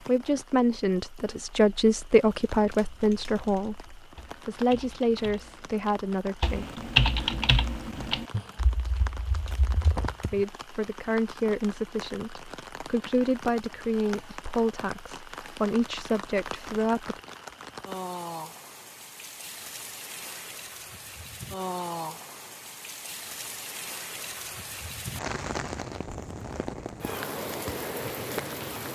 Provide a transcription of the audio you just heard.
We've just mentioned that as judges they occupied Westminster Hall. As legislators they had another change. For the current year insufficient, concluded by decreeing a poll tax on each subject throughout the